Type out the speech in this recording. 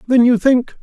than you think.